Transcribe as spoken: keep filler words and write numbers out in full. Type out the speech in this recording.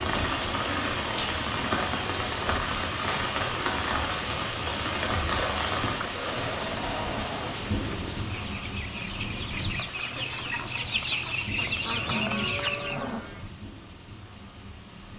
(no speech)